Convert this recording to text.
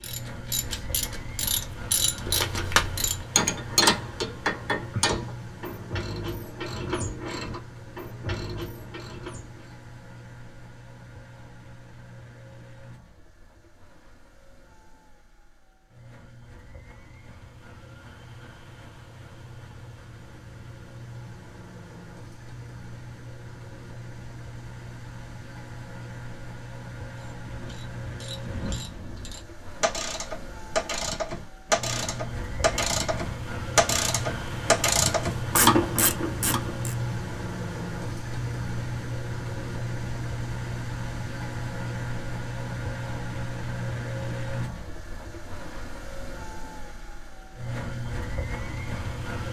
(no speech)